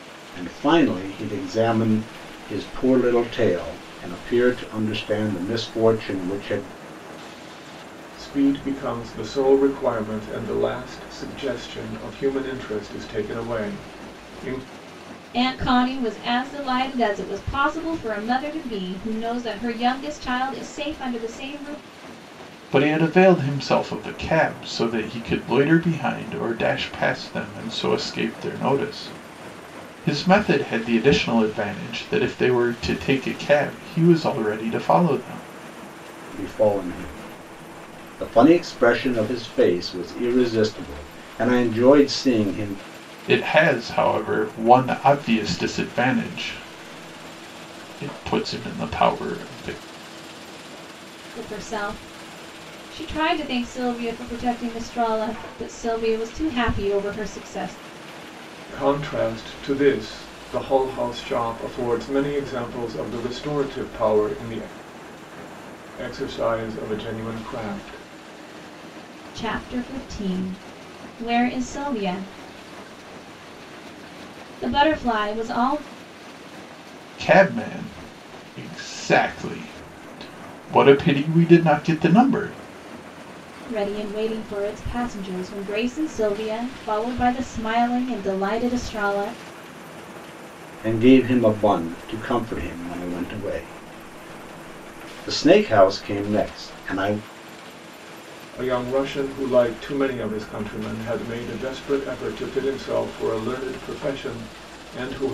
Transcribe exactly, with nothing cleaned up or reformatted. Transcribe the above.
And finally he'd examine his poor little tail and appear to understand the misfortune which had... Speed becomes the sole requirement, and the last suggestion of human interest is taken away. In Aunt Connie was as delighted as it was possible for a mother to be who knows that her youngest child is safe under the same roof. But he had availed himself of the cab so that he could loiter behind or dash past them and so escape their notice. His method had the additional advantage that if they were to take a cab, he was all ready to follow them. Befallen him. The funny expression of his face was irresistible, and I enjoyed seeing him. It has, however, one obvious disadvantage. It puts him in the power of it. With herself. She tried to thank Sylvia for protecting Estralla, but Sylvia was too happy over her success. Contrast to this, the Hull House shop affords many examples of the restorative power in the exercise of a genuine craft. Chapter fifteen. Where is Sylvia? The butterfly was all... Cabman. Exactly. What a pity we did not get the number. Ready and waiting for its passengers when Grace and Sylvia, followed by the smiling and delighted Estralla, and gave him a bun to comfort him when I went away. The snake house came next, and I... A young Russian who, like too many of his countrymen, had made a desperate effort to fit himself for a learned profession, and who